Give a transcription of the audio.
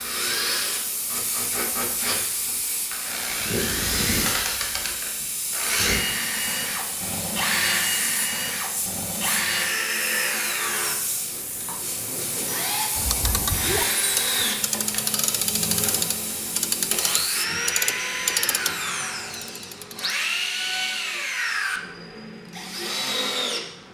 (no speech)